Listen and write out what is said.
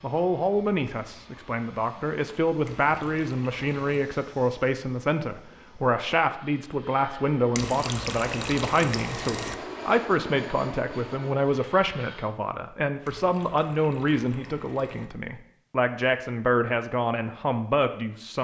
"The whole hull beneath us," explained the doctor, "is filled with batteries and machinery except for a space in the center, where a shaft leads to a glass window in the bottom so that I can see behind me. So I first made contact with him when I was a freshman at Calvada, and for some unknown reason he took a liking to me." "Like Jackson Bird has gone and humbugged you some."